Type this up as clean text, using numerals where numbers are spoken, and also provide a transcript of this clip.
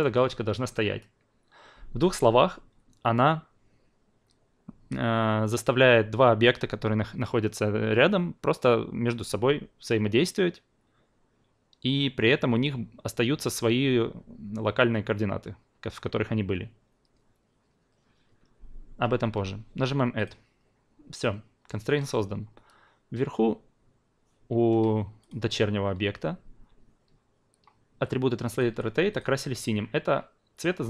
эта галочка должна стоять. В двух словах, она заставляет два объекта, которые находятся рядом, просто между собой взаимодействовать, и при этом у них остаются свои локальные координаты, в которых они были. Об этом позже. Нажимаем Add. Все, constraint создан. Вверху у дочернего объекта атрибуты Translate и Rotate окрасили синим. Это цвет